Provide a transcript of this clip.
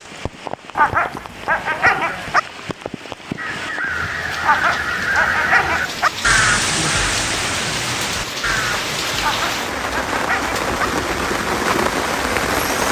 (no speech)